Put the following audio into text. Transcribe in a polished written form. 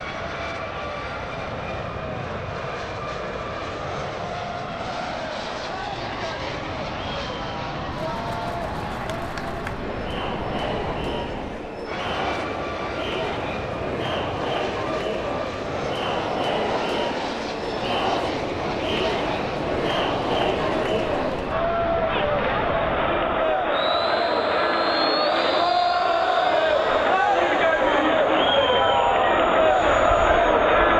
(no speech)